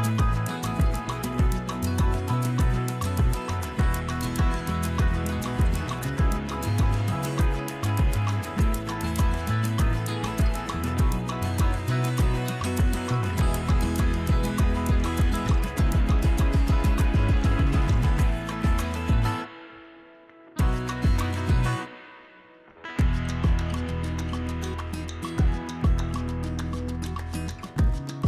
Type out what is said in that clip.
(no speech)